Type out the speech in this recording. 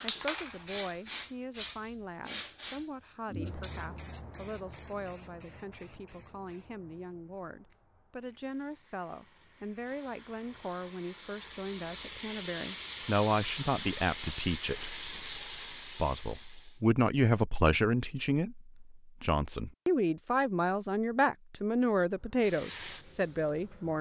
I spoke of the boy. He is a fine lad, somewhat haughty, perhaps, a little spoiled by the country people calling him the young lord, but a generous fellow, and very like Glencore when he first joined us at Canterbury. No, I should not be apt to teach it. Boswell. Would not you have a pleasure in teaching it? Johnson. You eat 5 miles on your back to manure the potatoes, said Billy, mournfully.